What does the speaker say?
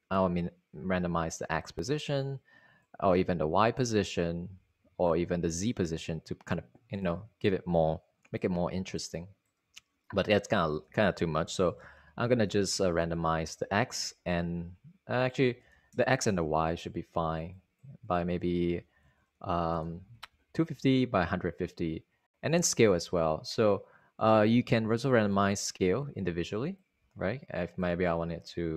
randomize the X position, or even the Y position, or even the Z position to kind of, make it more interesting. But that's kind of too much. So I'm gonna just randomize the X, and actually the X and the Y should be fine by maybe 250 by 150, and then scale as well. So you can also randomize scale individually, right? If maybe I wanted to